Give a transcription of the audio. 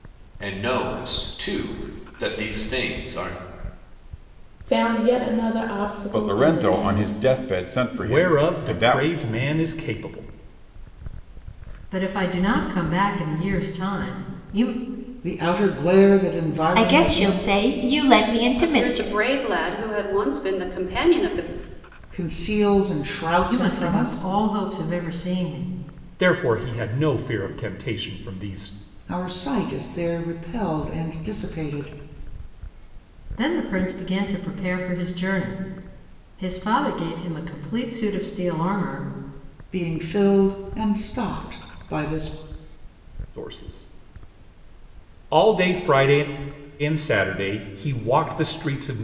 and knows, too, that these things are found yet another obstacle. But Lorenzo on his deathbed sent for him. Whereof depraved man is capable. But if I do not come back in a year's time, the outer glare that environment... I guess you'll say you led me into mischief. The brave lad who had once been the companion of the... conceals and shrouds him from us. All hopes of ever seeing me. Therefore he had no fear of temptation from these... Our sight is there repelled and dissipated. Then the prince began to prepare for his journey. His father gave him a complete suit of steel armor, being filled and stocked by this sources. All day Friday and Saturday he walked the streets of